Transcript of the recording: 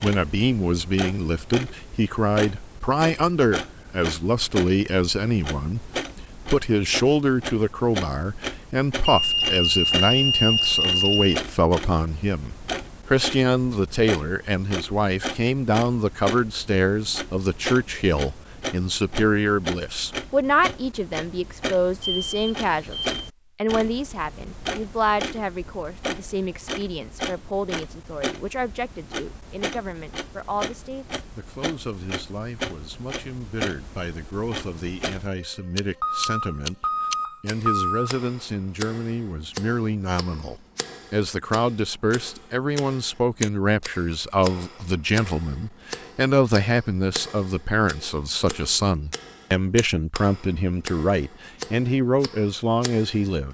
When a beam was being lifted, he cried, "Pry under!" as lustily as anyone, put his shoulder to the crowbar, and puffed as if 9/10 of the weight fell upon him. Christian the tailor and his wife came down the covered stairs of the church hill in superior bliss. Would not each of them be exposed to the same casualties, and when these happen, be obliged to have recourse to the same expedients for upholding its authority which are objected to in a government for all the states? The close of his life was much embittered by the growth of the anti-Semitic sentiment, and his residence in Germany was merely nominal. As the crowd dispersed, everyone spoke in raptures of the gentleman, and of the happiness of the parents of such a son. Ambition prompted him to write, and he wrote as long as he lived.